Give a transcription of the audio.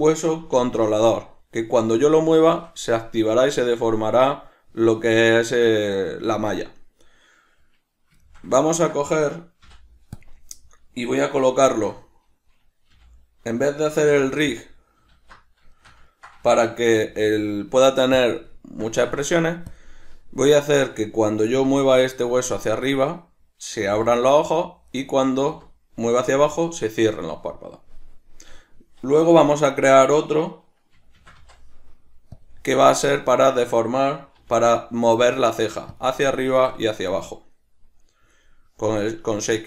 hueso controlador, que cuando yo lo mueva se activará y se deformará lo que es la malla. Vamos a coger y voy a colocarlo, en vez de hacer el rig para que él pueda tener muchas presiones, voy a hacer que cuando yo mueva este hueso hacia arriba se abran los ojos y cuando mueva hacia abajo se cierren los párpados. Luego vamos a crear otro que va a ser para deformar, para mover la ceja hacia arriba y hacia abajo con 6